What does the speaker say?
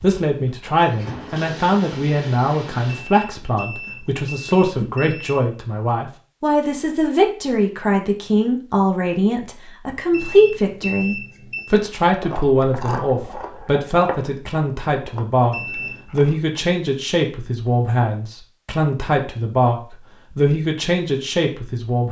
This led me to try them, and I found that we had now a kind of flax plant, which was a source of great joy to my wife. "Why, this is a victory!" cried the king, all radiant. "A complete victory!" Fitz tried to pull one of them off, but felt that it clung tight to the bark, though he could change its shape with his warm hands.